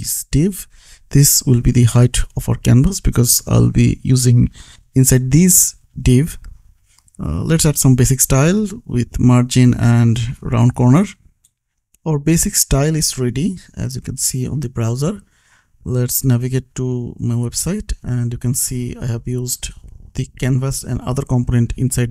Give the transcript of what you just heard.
this div. This will be the height of our canvas because I'll be using inside this div. Let's add some basic style with margin and round corner. Our basic style is ready, as you can see on the browser. Let's navigate to my website, and you can see I have used the canvas and other component inside